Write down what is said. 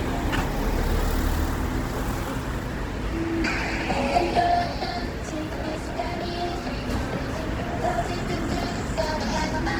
(no speech)